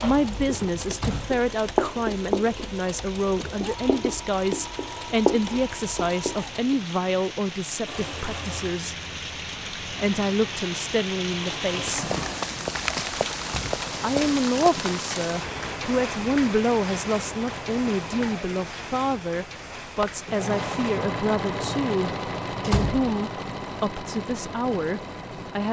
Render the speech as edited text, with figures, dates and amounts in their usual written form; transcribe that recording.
My business is to ferret out crime and recognize a rogue under any disguise and in the exercise of any vile or deceptive practices. And I looked him steadily in the face. I am an orphan, sir, who at one blow has lost not only a dearly beloved father, but, as I fear, a brother too, in whom, up to this hour, I have